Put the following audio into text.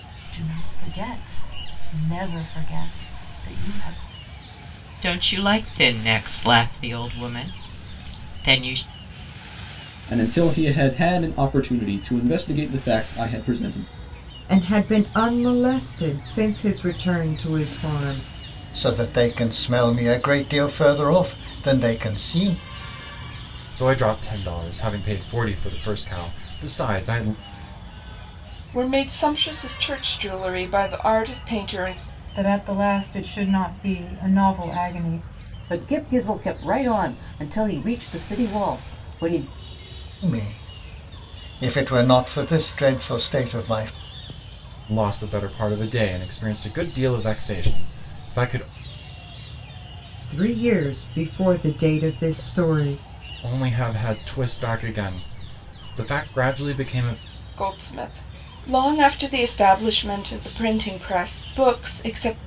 Do not forget, never forget, that you have... Don't you like thin necks? Laughed the old woman. Then you... And until he had had an opportunity to investigate the facts I had presented, and had been unmolested since his return to his farm, so that they can smell me a great deal further off than they can see. So I dropped $10, having paid $40 for the first cow. Besides, I had... Were made sumptuous as church jewelry by the art of painter, and that at the last it should not be a novel agony. But Gip Gizzle kept right on until he reached the city wall, when he... Me. If it were not for this dreadful state of my... Lost the better part of a day and experienced a good deal of vexation. If I could... 3 years before the date of this story. Only have had twist back again. The fact gradually became a... Goldsmith. Long after the establishment of the printing press, books, except